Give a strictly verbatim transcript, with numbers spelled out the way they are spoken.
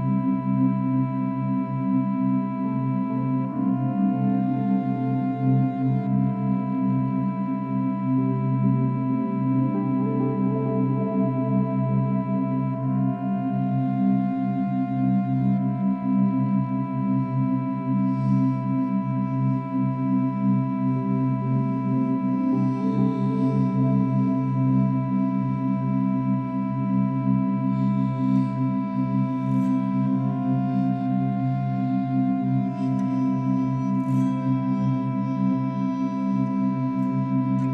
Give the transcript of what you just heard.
(no speech)